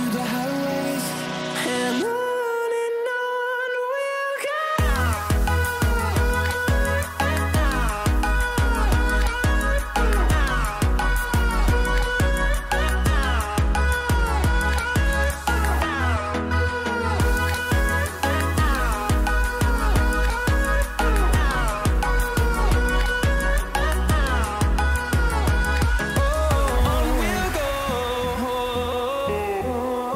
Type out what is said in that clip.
the highways and on we'll go.